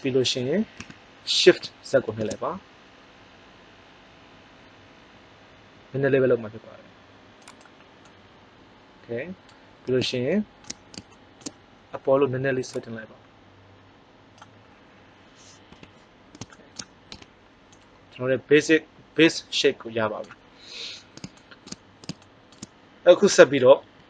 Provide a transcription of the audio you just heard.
ပြီးလို့ရှိရင် shift ဇက်ကိုနှိပ်လိုက်ပါနည်းနည်းလေးပဲလောက်မှဖြစ်ပါတယ် okay ပြီးလို့ရှိရင်အပေါ်လို့နည်းနည်းလေးဆွဲတင်လိုက်ပါကျွန်တော်တို့ base shape ကိုရပါပြီအခုဆက်ပြီးတော့